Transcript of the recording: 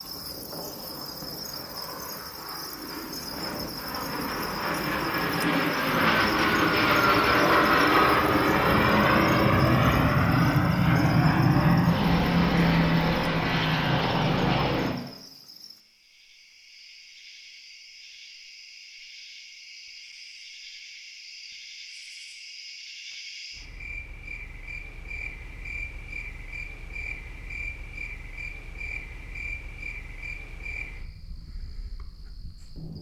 (no speech)